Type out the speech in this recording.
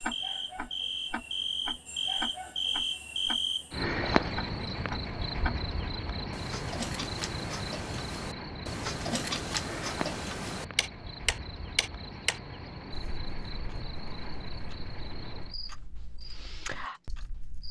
(no speech)